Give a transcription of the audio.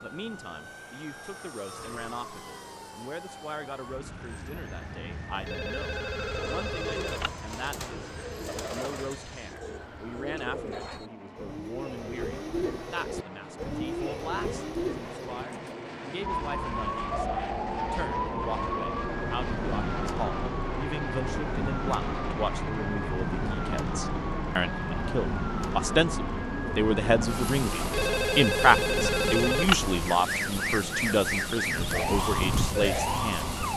But meantime, the youth took the roast and ran off with it. And where the squire got a roast for his dinner that day, I don't know. But one thing I know, and that is no roast hare. We ran afterwards when he was both warm and weary. That's the master thief, old lass, said the squire. He gave his wife a money inside, turned and walked away, out of the audience hall, leaving von Schlichten and Blount to watch the removal of the geek heads. Aaron had been killed. Ostensibly, they were the heads of the ringleaders. In practice, they were usually lopped from the first 24 prisoners or overaged slaves at hand.